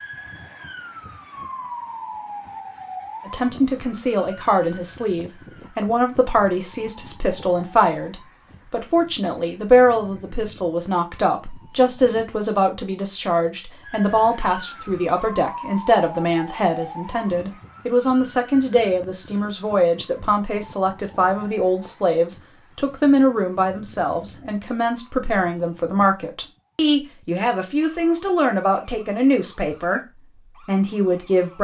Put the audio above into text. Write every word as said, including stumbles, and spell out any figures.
attempting to conceal a card in his sleeve, and one of the party seized his pistol and fired. But fortunately the barrel of the pistol was knocked up, just as it was about to be discharged, and the ball passed through the upper deck instead of the man's head as intended. It was on the second day of the steamer's voyage that Pompey selected five of the old slaves, took them in a room by themselves, and commenced preparing them for the market. "You have a few things to learn about taking a newspaper," and he would give